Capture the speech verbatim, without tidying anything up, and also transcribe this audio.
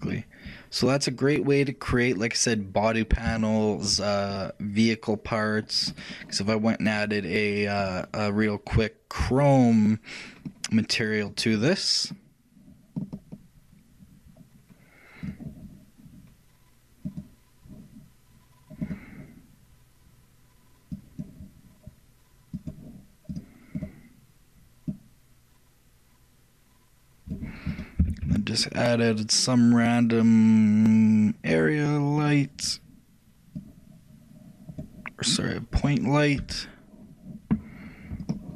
Exactly. So that's a great way to create, like I said, body panels, uh, vehicle parts. Because if I went and added a, uh, a real quick chrome material to this, just added some random area light, or sorry, point light.